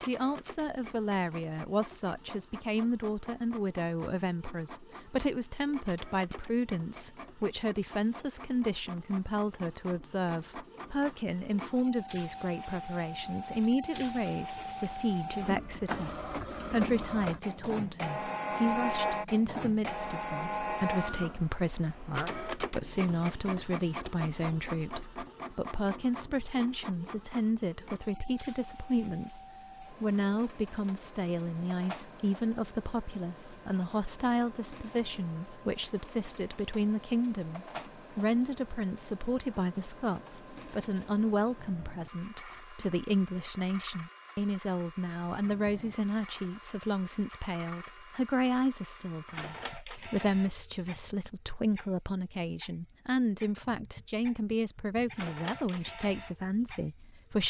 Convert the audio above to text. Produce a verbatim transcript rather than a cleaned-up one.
The answer of Valeria was such as became the daughter and widow of emperors, but it was tempered by the prudence which her defenseless condition compelled her to observe. Perkin, informed of these great preparations, immediately raised the siege of Exeter and retired to Taunton. He rushed into the midst of them and was taken prisoner, but soon after was released by his own troops. But Perkin's pretensions, attended with repeated disappointments, were now become stale in the eyes even of the populace, and the hostile dispositions which subsisted between the kingdoms rendered a prince supported by the Scots but an unwelcome present to the English nation. Jane is old now, and the roses in her cheeks have long since paled. Her grey eyes are still there, with their mischievous little twinkle upon occasion, and, in fact, Jane can be as provoking as ever when she takes a fancy, for